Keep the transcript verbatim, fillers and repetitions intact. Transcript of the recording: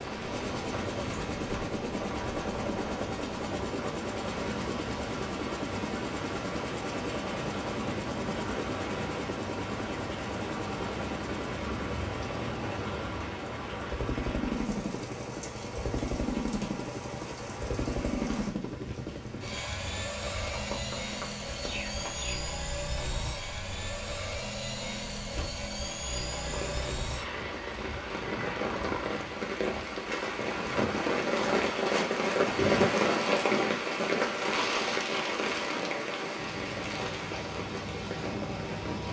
(no speech)